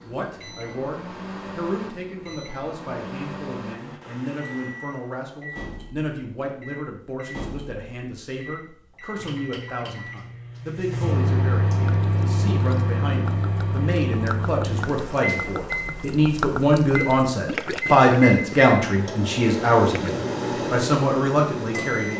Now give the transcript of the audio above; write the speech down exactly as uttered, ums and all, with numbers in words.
What? I roared. Heru taken from the palace by a handful of men, and none of you infernal rascals, none of you white-livered abortions lifted a hand to save her? Curse on you a thousand times. The big bullies are buried. The sea runs behind them. The maid in their clutch is worth fighting for. It needs but one good onset, five minutes, gallantry, and she is ours again. I somewhat reluctantly carried a